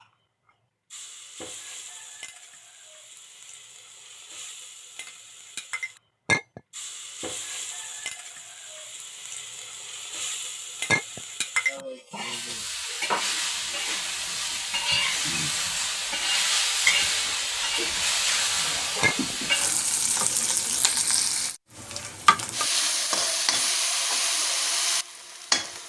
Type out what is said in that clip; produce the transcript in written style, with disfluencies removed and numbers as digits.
(no speech)